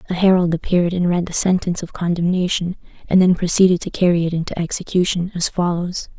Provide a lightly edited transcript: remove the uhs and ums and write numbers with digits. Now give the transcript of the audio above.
A herald appeared and read the sentence of condemnation, and then proceeded to carry it into execution as follows.